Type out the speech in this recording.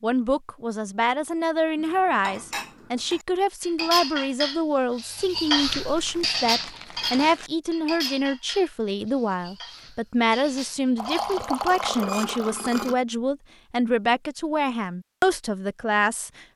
One book was as bad as another in her eyes, and she could have seen the libraries of the world sinking into ocean's depth and have eaten her dinner cheerfully the while. But matters assumed a different complexion when she was sent to Edgewood and Rebecca to Wareham. Most of the class